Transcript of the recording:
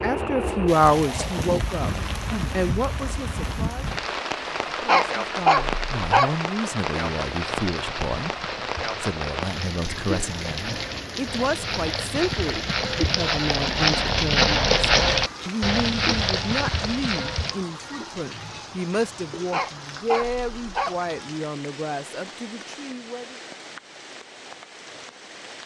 After a few hours, he woke up, and what was his surprise? How unreasonable you are, you foolish boy, said Lord Langham, caressing him. It was quite simple, the clever man answered carelessly. He knew he would not leave any footprint. He must have walked very quietly on the grass up to the tree where